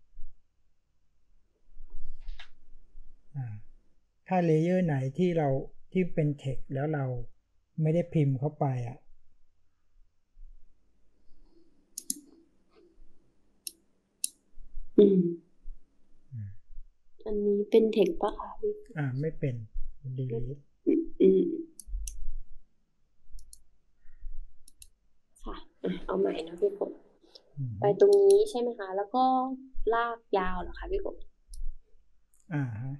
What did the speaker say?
ถ้าเลเยอร์ไหนที่เป็น text แล้วเราไม่ได้พิมพ์เข้าไปอันนี้เป็น text ป่ะคะไม่เป็น delete ค่ะเอาใหม่นะพี่กบไปตรงนี้ใช่ไหมคะแล้วก็ลากยาวเหรอคะพี่กบฮะ